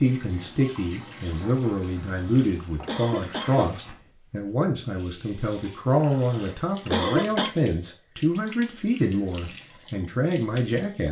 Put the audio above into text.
steep and sticky and liberally diluted with thawed frost, that once I was compelled to crawl along the top of a rail fence 200 feet and more and drag my jacket